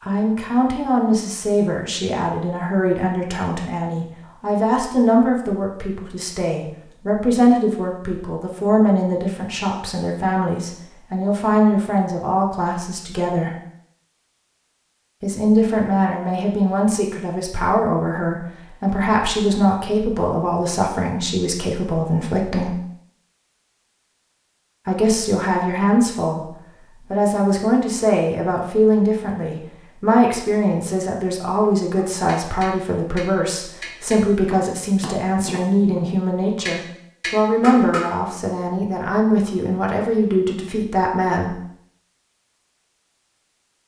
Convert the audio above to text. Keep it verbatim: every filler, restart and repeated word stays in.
"I'm counting on Missus Saber," she added in a hurried undertone to Annie. "I've asked a number of the workpeople to stay, representative workpeople, the foremen in the different shops and their families, and you'll find your friends of all classes together." His indifferent manner may have been one secret of his power over her, and perhaps she was not capable of all the suffering she was capable of inflicting. "I guess you'll have your hands full. But as I was going to say about feeling differently, my experience is that there's always a good-sized party for the perverse, simply because it seems to answer a need in human nature." "Well, remember, Ralph," said Annie, "that I'm with you in whatever you do to defeat that man."